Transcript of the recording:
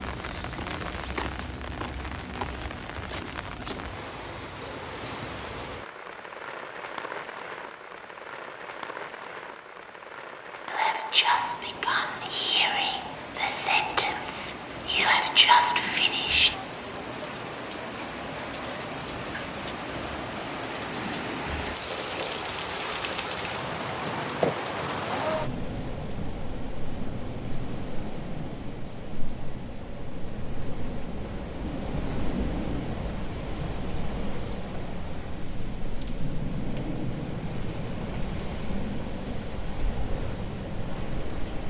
Just begun hearing the sentence you have just finished.